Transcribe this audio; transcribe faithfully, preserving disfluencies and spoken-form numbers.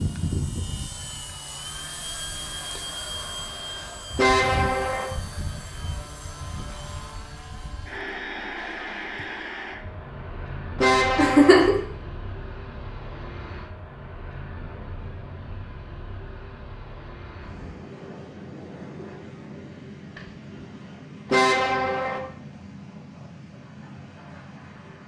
(no speech)